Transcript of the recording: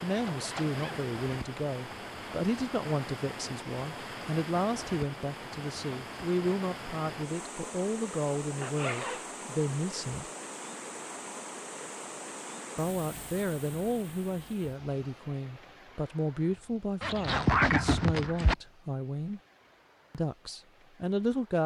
The man was still not very willing to go, but he did not want to vex his wife, and at last he went back to the sea. "We will not part with it for all the gold in the world." Then he said, "Thou art fairer than all who are here, Lady Queen, but more beautiful by far is Snow White, I ween." Ducks and a little garden